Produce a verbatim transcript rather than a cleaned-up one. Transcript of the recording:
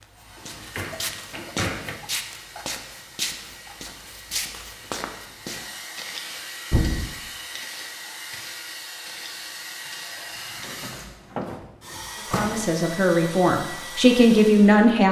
Promises of her reform. She can give you none half